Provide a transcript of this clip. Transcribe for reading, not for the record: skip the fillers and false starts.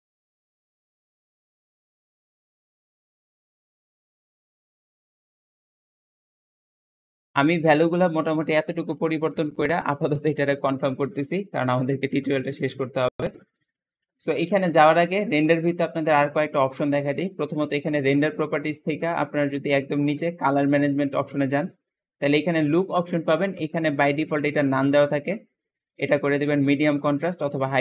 আমি ভ্যালু গুলা মোটামুটি এতটুকু পরিবর্তন কইরা আপাতত এটারে কনফার্ম করতেছি, কারণ আমাদেরকে টিউটোরিয়ালটা শেষ করতে হবে। সো এখানে যাওয়ার আগে রেন্ডার ভিউতে আপনাদের আর কয়েকটা অপশন দেখা দিই। প্রথমত এখানে রেন্ডার প্রপার্টিজ থেকে আপনারা যদি একদম নিচে কালার ম্যানেজমেন্ট অপশনে যান, তাহলে এখানে লুক অপশন পাবেন। এখানে বাই ডিফল্ট এটা নান দেওয়া থাকে, এটা করে দিবেন মিডিয়াম কন্ট্রাস্ট অথবা হাই